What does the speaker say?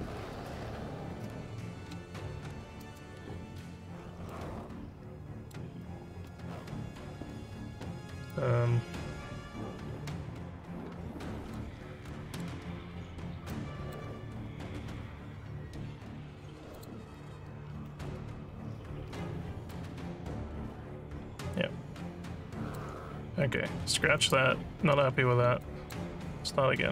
Okay, scratch that. Not happy with that. Start again.